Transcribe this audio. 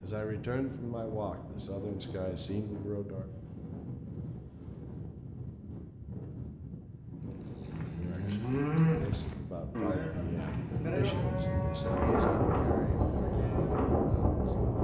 As I returned from my walk, the southern sky seemed to grow dark. This is about 5 p.m. Additionally, some of the samples I'm carrying are made from balance.